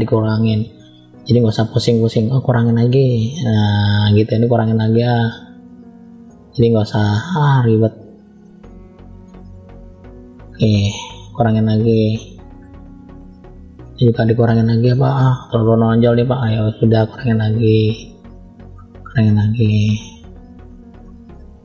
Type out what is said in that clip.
dikurangin. Jadi nggak usah pusing-pusing, oh kurangin lagi, nah gitu, ini kurangin lagi ya. Jadi nggak usah ribet. Oke, kurangin lagi. Jika dikurangin lagi apa, terlalu nonjol nih Pak, ayo sudah kurangin lagi.